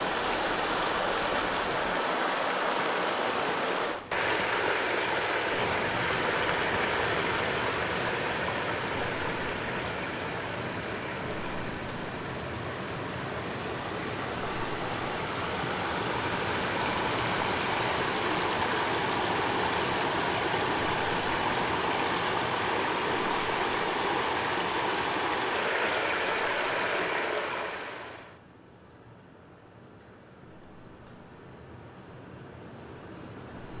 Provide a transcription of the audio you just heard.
(no speech)